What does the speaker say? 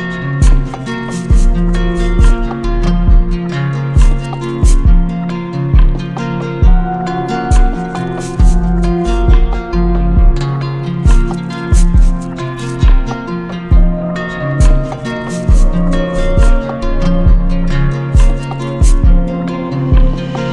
(no speech)